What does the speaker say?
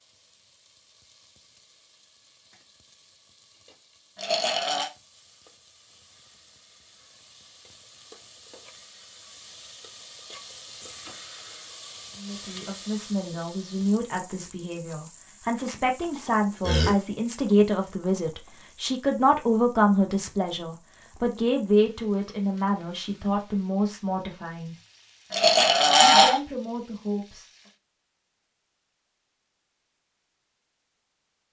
Of Miss Mendel was renewed at this behavior, and suspecting Sandford as the instigator of the visit, she could not overcome her displeasure, but gave way to it in a manner she thought the most mortifying. And then promote the hopes